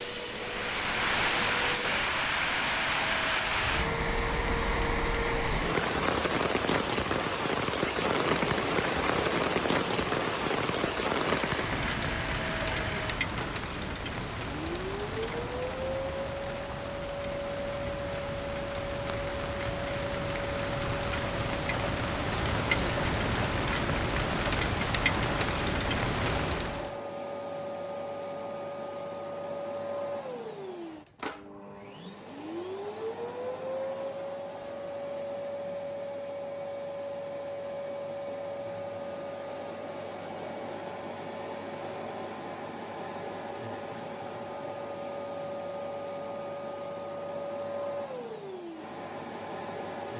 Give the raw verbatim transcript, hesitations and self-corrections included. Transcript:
(no speech)